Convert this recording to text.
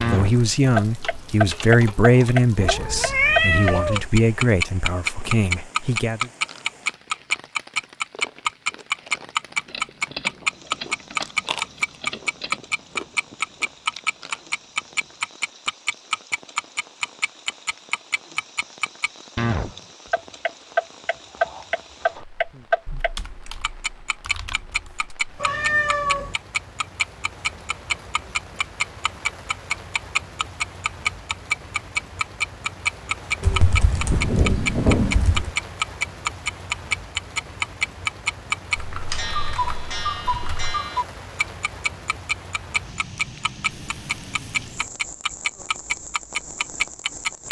Though he was young, he was very brave and ambitious, and he wanted to be a great and powerful king. He gathered...